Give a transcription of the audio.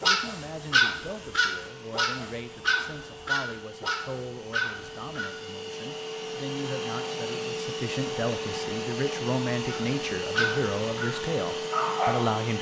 But if you imagine that he felt the fear, or at any rate that the sense of folly was his sole or his dominant emotion, then you have not studied with sufficient delicacy the rich romantic nature of the hero of this tale. But allow him